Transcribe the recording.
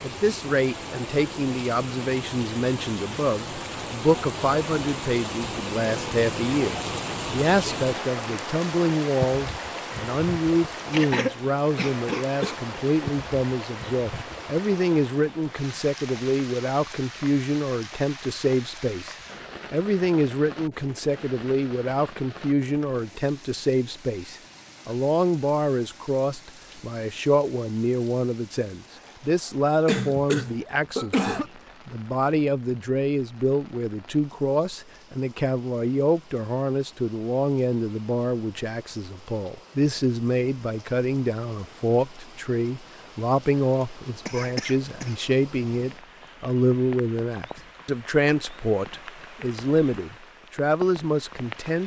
At this rate, and taking the observations mentioned above, a book of 500 pages would last half a year. The aspect of the tumbling walls and unroofed rooms roused him at last completely from his absorption. Everything is written consecutively without confusion or attempt to save space. Everything is written consecutively without confusion or attempt to save space. A long bar is crossed by a short one near one of its ends. This latter forms the axle tree. The body of the dray is built where the two cross, and the cattle are yoked or harnessed to the long end of the bar, which acts as a pole. This is made by cutting down a forked tree, lopping off its branches, and shaping it a little with an axe. The transport is limited. Travelers must content